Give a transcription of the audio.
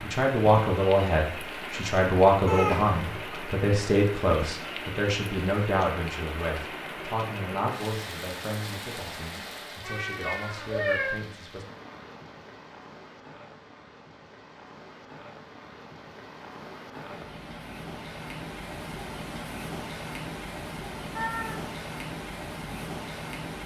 He tried to walk a little ahead. She tried to walk a little behind, but they stayed close, that there should be no doubt who she was with, talking in loud voices with their friends in the football team, until she could almost hear her acquaintances whisper.